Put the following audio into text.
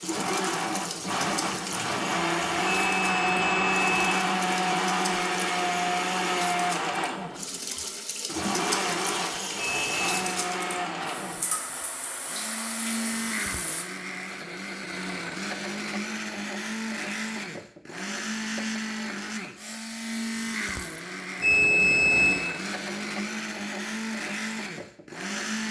(no speech)